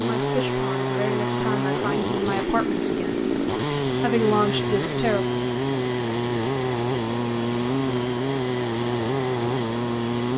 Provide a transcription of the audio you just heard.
my fish pond the very next time I find you in my apartments again, having launched this terrible